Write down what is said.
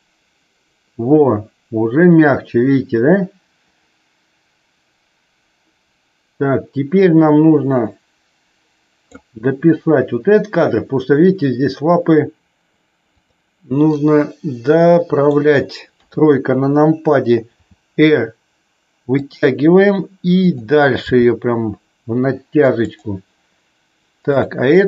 Вот, уже мягче, видите, да? Так, теперь нам нужно дописать вот этот кадр, потому что, видите, здесь лапы нужно доправлять. Тройка на нампаде R вытягиваем и дальше ее прям в натяжечку. Так, а это